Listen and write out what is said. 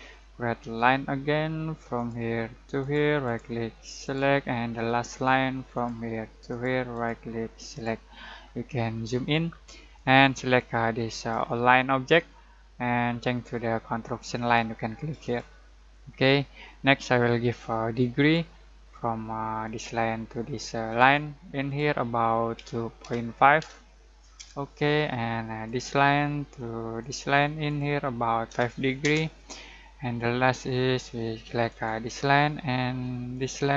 red line again from here to here, right click, select, and the last line from here to here, right click, select. You can zoom in and select this align object and change to the construction line. You can click here. Okay, next I will give a degree from this line to this line in here about 2.5. okay, and this line to this line in here about 5 degrees, and the last is we select this line and this line